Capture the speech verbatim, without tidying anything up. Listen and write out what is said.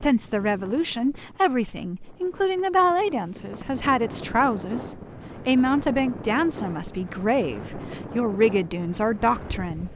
Since the Revolution, everything, including the ballet dancers, has had its trousers. A mountebank dancer must be grave. Your rigadoons are doctrine.